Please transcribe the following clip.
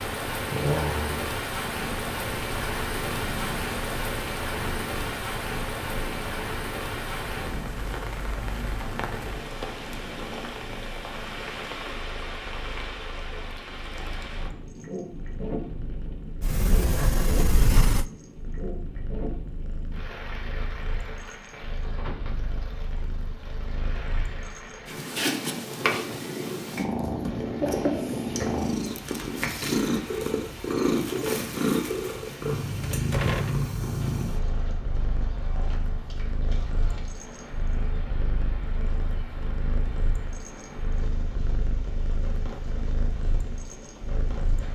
(no speech)